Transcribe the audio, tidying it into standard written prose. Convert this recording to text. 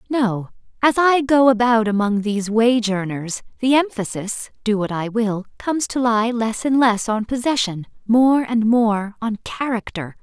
No, as I go about among these wage-earners, the emphasis, do what I will, comes to lie less and less on possession, more and more on character.